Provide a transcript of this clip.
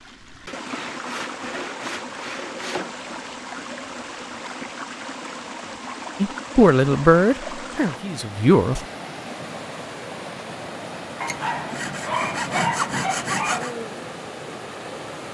Poor little bird. He's of your...